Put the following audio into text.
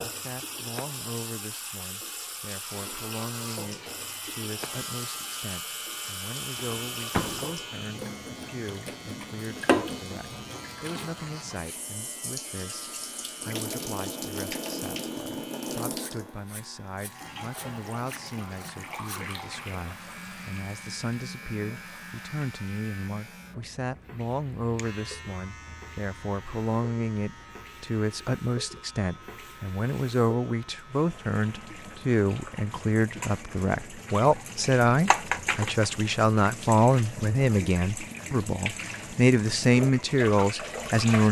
sat long over this one, therefore prolonging it to its utmost extent, and when it was over we both turned to and cleared out the wreck. There was nothing in sight, and with this I was obliged to rest satisfied. Bob stood by my side, watching the wild scene I so easily described, and as the sun disappeared, he turned to me and remarked, "We sat long over this one, therefore prolonging it to its utmost extent, and when it was over we both turned to and cleared up the wreck." "Well," said I trust we shall not fall in with him again. A rubber ball, made of the same materials as in the